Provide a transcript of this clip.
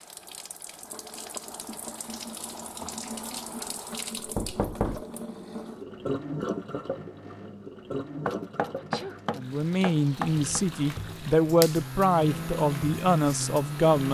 Remained in the city, they were deprived of the honors of government.